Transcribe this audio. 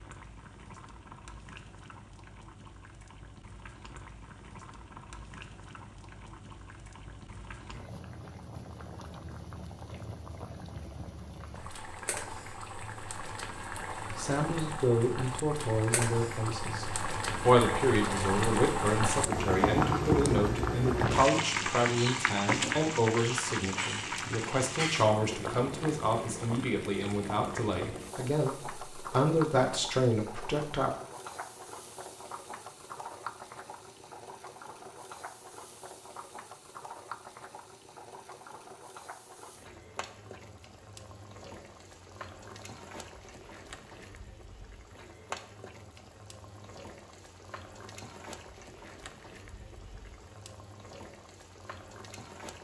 Samples go into a hole in their places. While the period was over, Whitburn, the secretary, entered a note in the college traveling tank and over his signature, requesting Chalmers to come to his office immediately and without delay. Again, under that strain of projectile.